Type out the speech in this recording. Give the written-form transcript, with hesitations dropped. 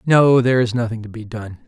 No, there is nothing to be done.